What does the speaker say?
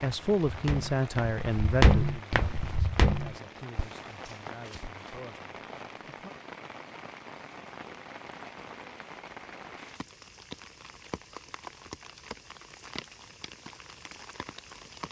as full of keen satire and invective as appears in generality historical.